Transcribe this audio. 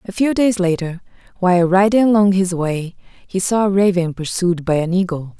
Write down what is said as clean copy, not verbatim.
A few days later, while riding along his way, he saw a raven pursued by an eagle.